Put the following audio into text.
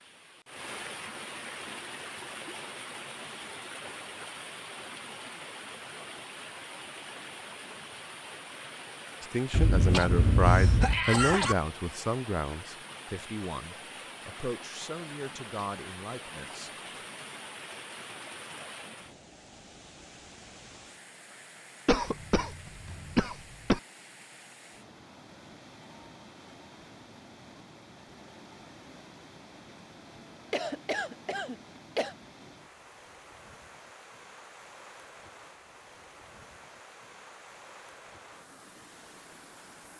Distinction as a matter of pride, and no doubt with some grounds. 51. Approach so near to God in likeness.